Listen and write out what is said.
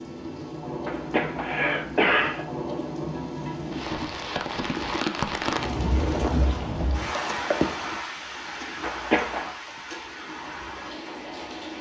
(no speech)